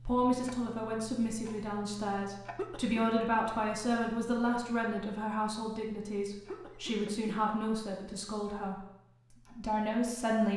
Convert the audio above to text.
Poor Mrs. Tulliver went submissively downstairs. To be ordered about by a servant was the last remnant of her household dignities. She would soon have no servant to scold her. Darnot suddenly